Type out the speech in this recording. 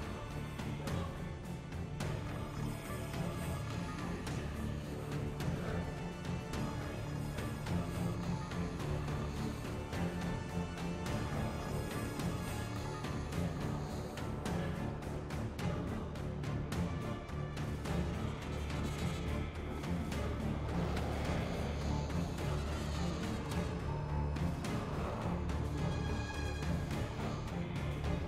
(no speech)